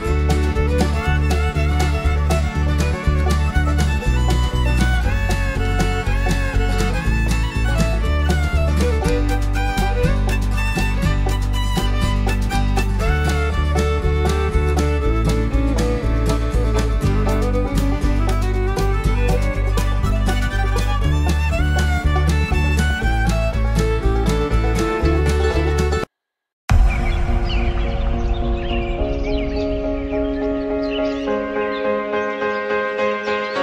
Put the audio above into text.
(no speech)